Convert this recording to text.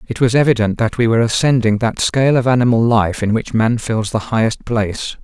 It was evident that we were ascending that scale of animal life in which man fills the highest place.